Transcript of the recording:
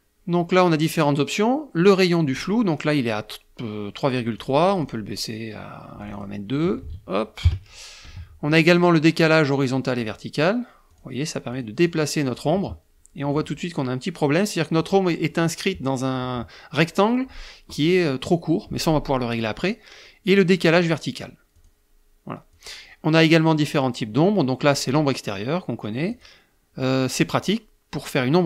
Donc là on a différentes options, le rayon du flou, donc là il est à 3,3, on peut le baisser à, allez, on va mettre 2, hop. On a également le décalage horizontal et vertical, vous voyez ça permet de déplacer notre ombre, et on voit tout de suite qu'on a un petit problème, c'est-à-dire que notre ombre est inscrite dans un rectangle qui est trop court, mais ça on va pouvoir le régler après, et le décalage vertical. Voilà. On a également différents types d'ombres, donc là c'est l'ombre extérieure qu'on connaît, c'est pratique pour faire une ombre